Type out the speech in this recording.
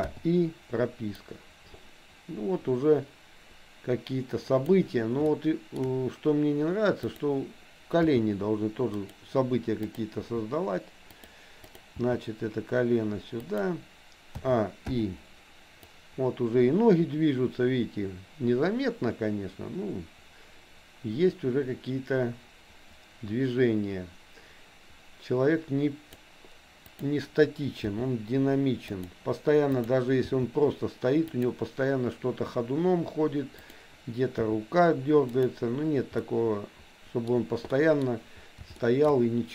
и прописка. Ну вот уже какие-то события. Но вот что мне не нравится, что колени должны тоже события какие-то создавать. Значит, это колено сюда. И вот уже и ноги движутся, видите, незаметно, конечно. Ну, есть уже какие-то движения. Человек не статичен, он динамичен. Постоянно, даже если он просто стоит, у него постоянно что-то ходуном ходит, где-то рука дергается. Ну, нет такого, чтобы он постоянно стоял и ничего.